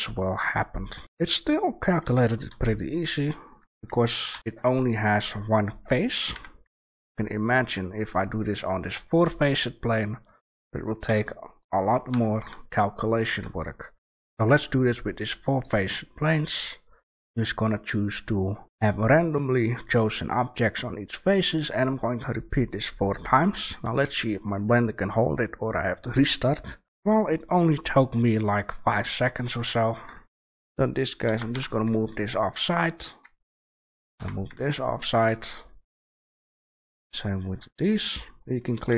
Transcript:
well happened. It's still calculated pretty easy because it only has one face. You can imagine if I do this on this 4-faced plane, it will take a lot more calculation work. So let's do this with these 4-faced planes. I'm just gonna choose to have randomly chosen objects on each faces, and I'm going to repeat this 4 times. Now let's see if my Blender can hold it or I have to restart. Well, it only took me like 5 seconds or so. So in this case, I'm just gonna move this offside. And move this offside. Same with these. You can clear